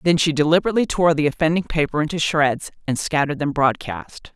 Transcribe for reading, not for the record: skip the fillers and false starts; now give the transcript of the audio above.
Then she deliberately tore the offending paper into shreds and scattered them broadcast.